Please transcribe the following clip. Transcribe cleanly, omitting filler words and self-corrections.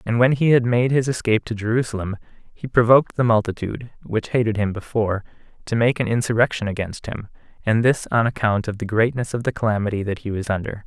And when he had made his escape to Jerusalem, he provoked the multitude, which hated him before, to make an insurrection against him, and this on account of the greatness of the calamity that he was under.